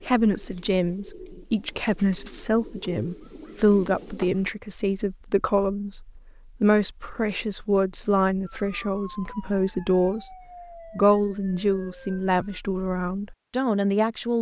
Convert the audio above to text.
cabinets of gems, each cabinet itself a gem, filled up with the intricacies of the columns. The most precious woods line the thresholds and compose the doors. Gold and jewels seem lavished all around. And the actual